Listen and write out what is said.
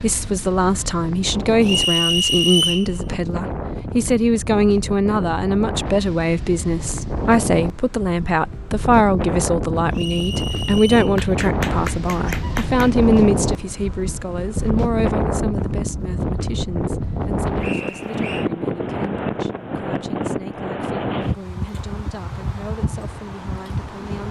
This was the last time he should go his rounds in England as a peddler. He said he was going into another and a much better way of business. I say, put the lamp out. The fire will give us all the light we need, and we don't want to attract the passer-by. I found him in the midst of his Hebrew scholars, and moreover with some of the best mathematicians, and some of the first literary men in Cambridge. Crouching snake-like figure of gloom had jumped up and hurled itself from behind upon the